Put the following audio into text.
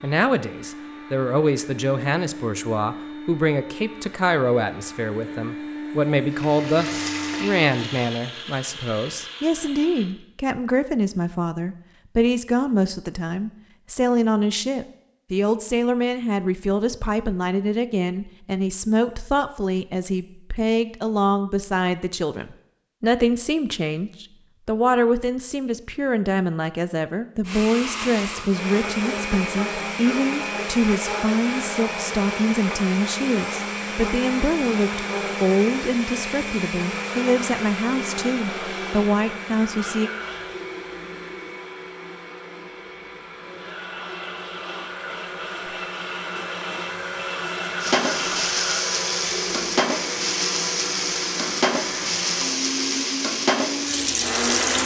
Nowadays, there are always the Johannesbourgeois who bring a Cape to Cairo atmosphere with them. What may be called the Rand manner, I suppose. Yes, indeed. Captain Griffin is my father, but he's gone most of the time, sailing on his ship. The old sailorman had refilled his pipe and lighted it again, and he smoked thoughtfully as he pegged along beside the children. Nothing seemed changed. The water within seemed as pure and diamond-like as ever. The boy's dress was rich and expensive, even to his fine silk stockings and tan shoes. But the umbrella looked old and disreputable. He lives at my house, too. The white house you see.